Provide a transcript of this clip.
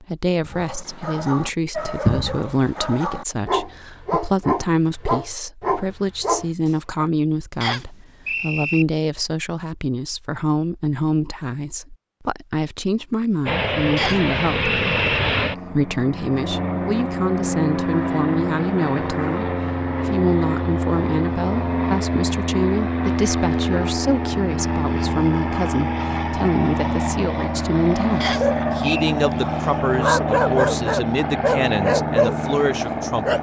A day of rest it is in truth to those who have learnt to make it such, a pleasant time of peace, a privileged season of commune with God, a loving day of social happiness for home and home ties. But I have changed my mind and intend to help, returned Hamish. Will you condescend to inform me how you know it, Tom? If you will not inform Annabel, asked Mr. Channing. The dispatch you are so curious about was from my cousin, telling me that the seal reached him intact. Heating of the cruppers of horses amid the cannons and the flourish of trumpets.